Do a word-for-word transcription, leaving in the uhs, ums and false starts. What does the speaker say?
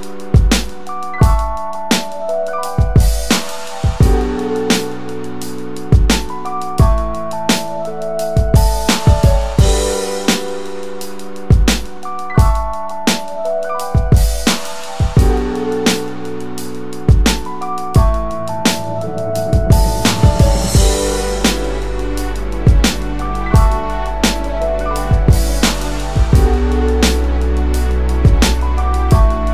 (no speech)